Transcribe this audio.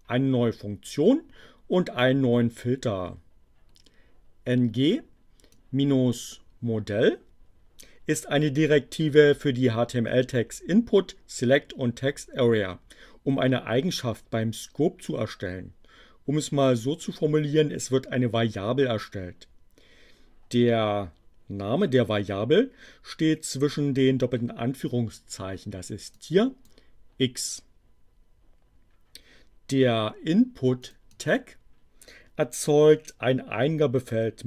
eine neue Funktion und einen neuen Filter. ng-Modell ist eine Direktive für die HTML-Text Input, Select und Text Area, um eine Eigenschaft beim Scope zu erstellen. Um es mal so zu formulieren, es wird eine Variable erstellt. Der Name der Variable steht zwischen den doppelten Anführungszeichen. Das ist hier x. Der Input-Tag erzeugt ein Eingabefeld